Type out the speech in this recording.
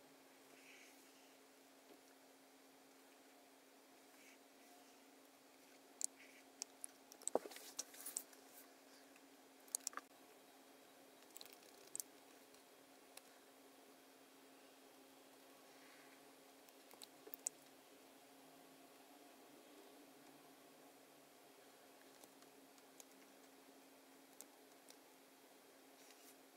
(no speech)